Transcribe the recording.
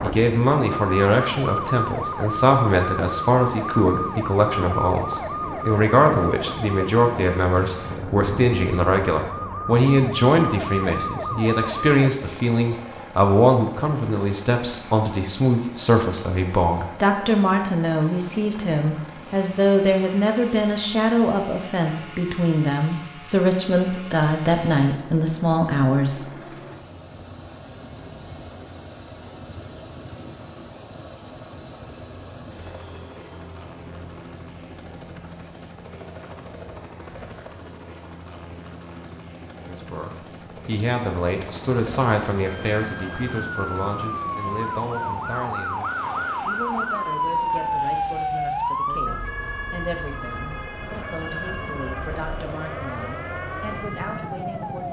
He gave money for the erection of temples and supplemented as far as he could the collection of alms, in regard to which the majority of members were stingy and irregular. When he had joined the Freemasons, he had experienced the feeling of one who confidently steps onto the smooth surface of a bog. Dr. Martineau received him as though there had never been a shadow of offense between them. Sir Richmond died that night in the small hours. He had of late stood aside from the affairs of the Petersburg lodges and lived almost entirely in Moscow. We will know better where to get the right sort of nurse for the case, and everything. He phoned hastily for Dr. Martineau, and without waiting for